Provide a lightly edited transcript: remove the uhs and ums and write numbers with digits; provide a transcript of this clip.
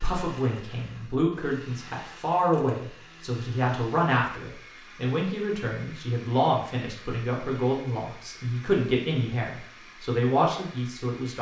puff of wind came and blew Curdken's hat far away, so that he had to run after it. And when he returned, she had long finished putting up her golden locks, and he couldn't get any hair. So they watched the geese till it was dark.